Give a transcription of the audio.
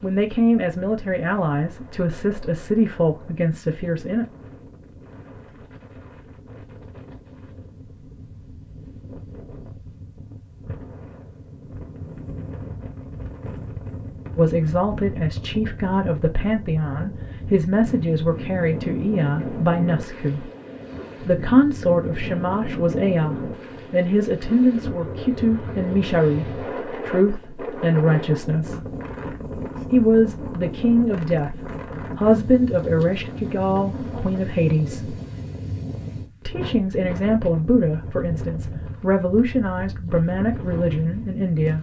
when they came as military allies to assist a city folk against a fierce enemy. Was exalted as chief god of the pantheon, his messages were carried to Ea by Nusku. The consort of Shamash was Ea, and his attendants were Kitu and Misharu, truth and righteousness. He was the king of death, husband of Ereshkigal, queen of Hades. Teachings and example of Buddha, for instance, revolutionized Brahmanic religion in India.